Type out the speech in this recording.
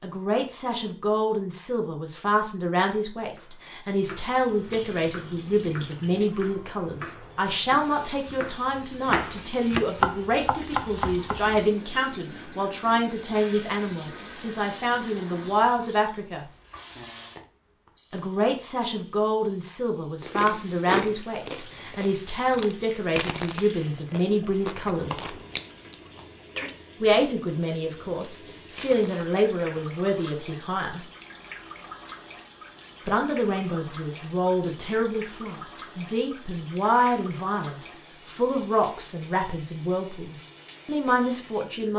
A great sash of gold and silver was fastened around his waist, and his tail was decorated with ribbons of many brilliant colours. I shall not take your time to night to tell you of the great difficulties which I have encountered while trying to tame this animal, since I found him in the wilds of Africa. A great sash of gold and silver was fastened around his waist, and his tail was decorated with ribbons of many brilliant colours. We ate a good many, of course, feeling that a labourer was worthy of his hire. But under the Rainbow Bridge rolled a terrible flood, deep and wide and violent, full of rocks and rapids and whirlpools. Only my misfortune,